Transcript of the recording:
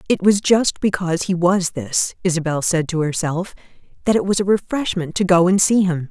It was just because he was this, Isabel said to herself, that it was a refreshment to go and see him.